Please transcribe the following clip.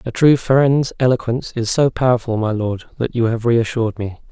A true friend's eloquence is so powerful, my lord, that you have reassured me.